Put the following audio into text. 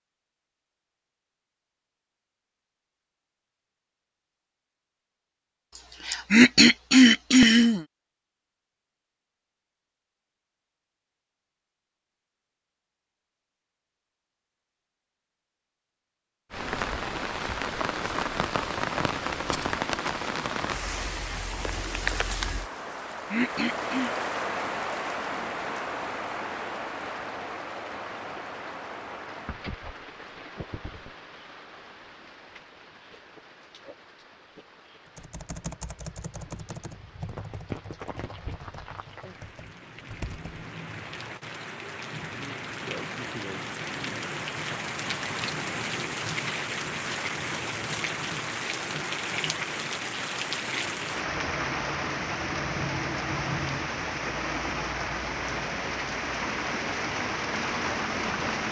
(no speech)